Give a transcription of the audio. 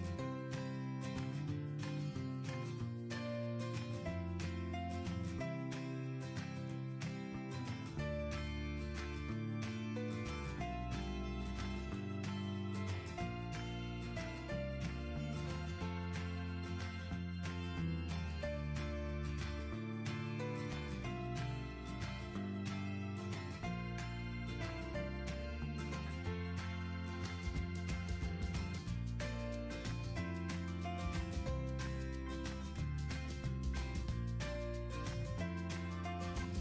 (no speech)